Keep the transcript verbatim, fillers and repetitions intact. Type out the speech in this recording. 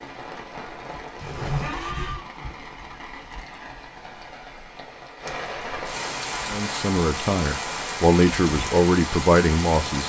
One summer attire, while nature was already providing mosses